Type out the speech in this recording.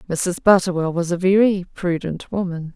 Mrs. Butterwell was a very prudent woman.